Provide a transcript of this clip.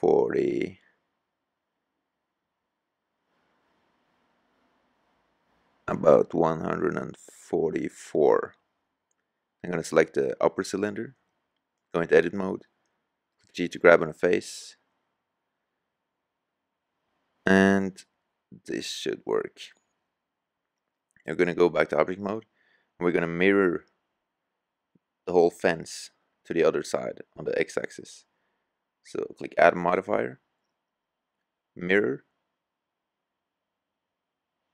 পড়ে। About 144. I'm going to select the upper cylinder, go into edit mode, click G to grab on a face, and this should work. We're going to go back to object mode, and we're going to mirror the whole fence to the other side on the x-axis. So click add modifier, mirror,